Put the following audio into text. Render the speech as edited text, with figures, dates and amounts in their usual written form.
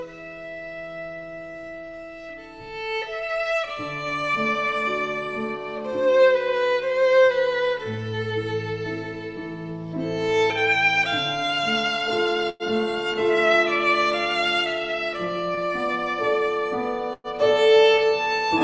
(no speech)